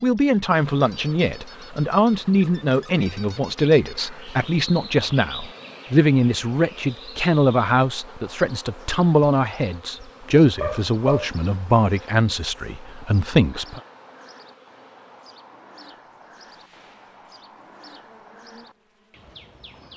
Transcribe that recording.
We'll be in time for luncheon yet, and Aunt needn't know anything of what's delayed us, at least not just now. Living in this wretched kennel of a house that threatens to tumble on our heads. Joseph is a Welshman of bardic ancestry, and thinks...